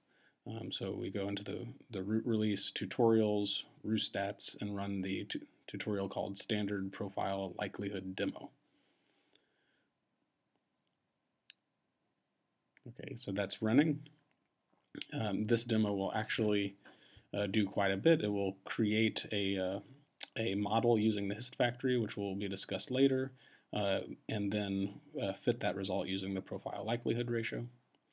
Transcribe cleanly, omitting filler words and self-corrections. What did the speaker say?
So we go into the root release tutorials, roostats, and run the tutorial called Standard Profile Likelihood Demo. Okay, so that's running. This demo will actually do quite a bit. It will create a model using the HistFactory, which will be discussed later, and then fit that result using the profile likelihood ratio.